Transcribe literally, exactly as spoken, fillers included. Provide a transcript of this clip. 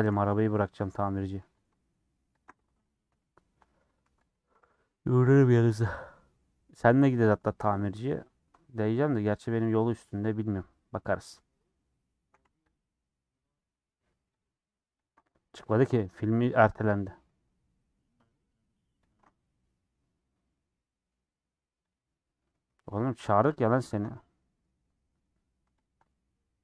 Arabayı bırakacağım tamirci. Uğrarım yanınıza. Seninle gideriz hatta tamirciye. Diyeceğim de gerçi benim yolu üstünde bilmiyorum. Bakarız. Çıkmadı ki. Filmi ertelendi. Oğlum çağırdık ya lan seni.